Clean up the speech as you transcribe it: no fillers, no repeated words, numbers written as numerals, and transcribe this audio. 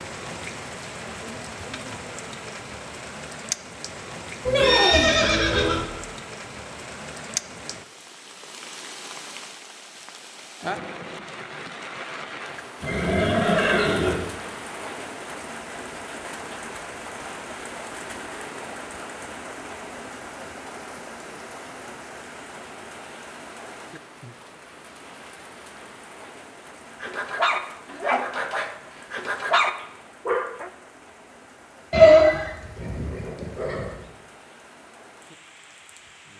Hah?